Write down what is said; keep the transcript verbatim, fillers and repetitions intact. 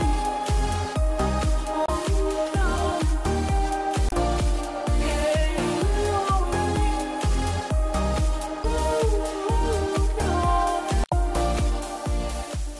(no speech)